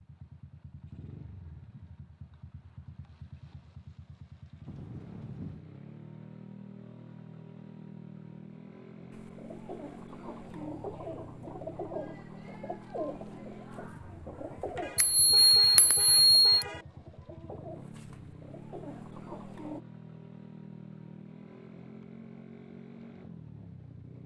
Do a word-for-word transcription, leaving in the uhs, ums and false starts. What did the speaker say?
(no speech)